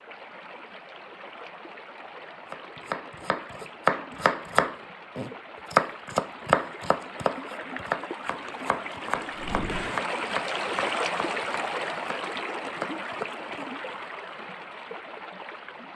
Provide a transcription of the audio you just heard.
(no speech)